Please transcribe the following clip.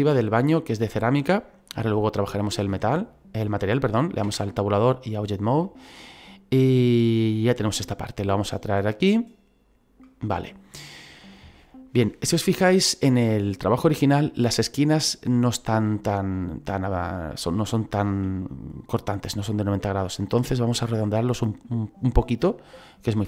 del baño, que es de cerámica. Ahora luego trabajaremos el material, perdón. Le damos al tabulador y a Object Mode. Y ya tenemos esta parte. Lo vamos a traer aquí. Vale. Bien, si os fijáis en el trabajo original, las esquinas no están no son tan cortantes, no son de 90 grados. Entonces vamos a redondearlos un poquito, que es muy